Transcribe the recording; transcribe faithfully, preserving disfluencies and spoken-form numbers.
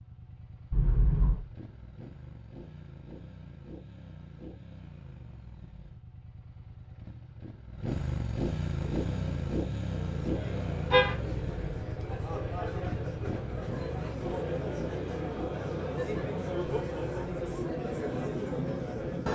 (no speech)